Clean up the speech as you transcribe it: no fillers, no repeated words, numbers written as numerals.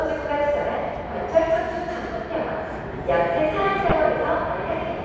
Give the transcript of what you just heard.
(no speech)